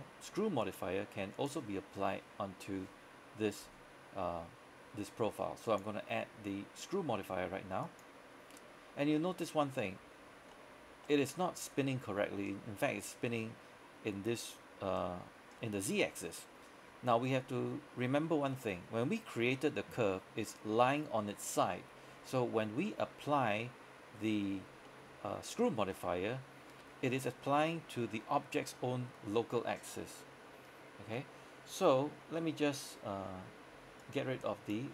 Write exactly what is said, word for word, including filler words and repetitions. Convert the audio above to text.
screw modifier can also be applied onto this uh, this profile. So I'm going to add the screw modifier right now, and you'll notice one thing: it is not spinning correctly. In fact, it's spinning in this uh, in the z-axis. Now we have to remember one thing: when we created the curve, it's lying on its side. So when we apply the uh, screw modifier, it is applying to the object's own local axis. Okay, so let me just uh, get rid of the